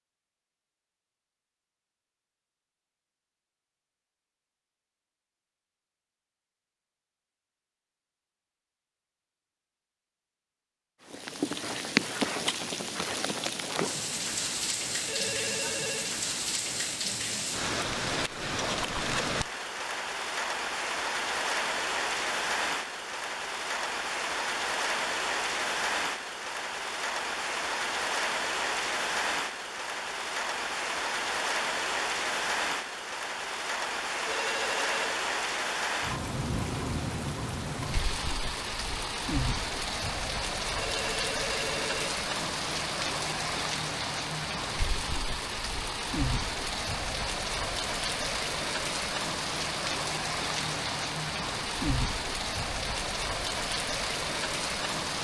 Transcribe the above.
(no speech)